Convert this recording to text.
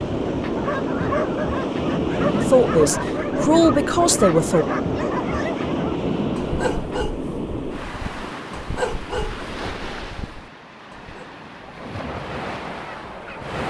Thoughtless, cruel because they were thoughtless.